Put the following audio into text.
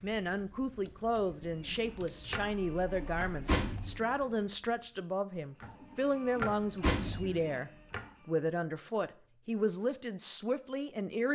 Men uncouthly clothed in shapeless, shiny leather garments straddled and stretched above him, filling their lungs with the sweet air. With it underfoot, he was lifted swiftly and irresistibly